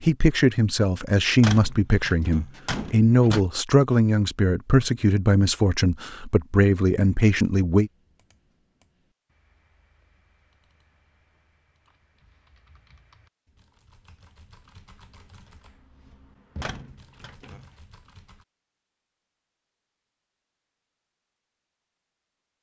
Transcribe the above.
He pictured himself as she must be picturing him, a noble, struggling young spirit persecuted by misfortune, but bravely and patiently waiting.